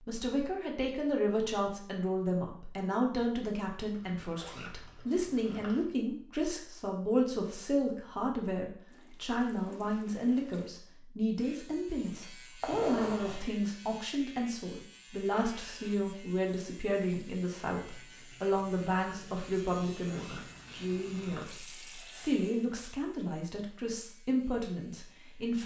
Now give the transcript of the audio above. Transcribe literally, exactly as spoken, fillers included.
Mister Wicker had taken the river charts and rolled them up, and now turned to the captain and first mate. Listening and looking, Chris saw bolts of silk, hardware, china, wines and liquors, needles and pins, all manner of things auctioned and sold. The last C E O were disappearing in the south, along the banks of Republican River. Julie neared. Celie looked scandalized at Chris' impertinence. In